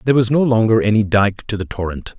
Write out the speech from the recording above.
There was no longer any dike to the torrent.